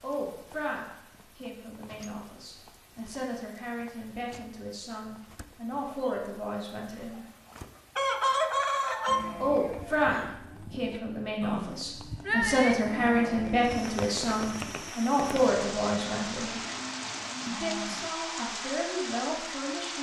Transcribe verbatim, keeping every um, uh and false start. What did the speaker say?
"Oh, Frank," came from the main office, and Senator Harrington beckoned to his son, and all four of the boys went in. "Oh, Frank," came from the main office, and Senator Harrington beckoned to his son, and all four of the boys went in. Dick saw a fairly well-furnished